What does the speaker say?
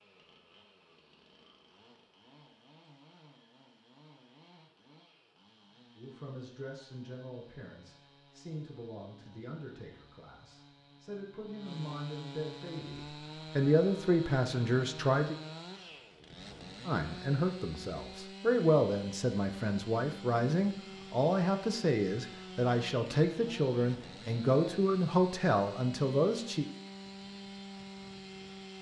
Who, from his dress and general appearance, seemed to belong to the undertaker class, said it put him in mind of a dead baby, and the other 3 passengers tried to and hurt themselves. "Very well then," said my friend's wife, rising. "All I have to say is that I shall take the children and go to a hotel until those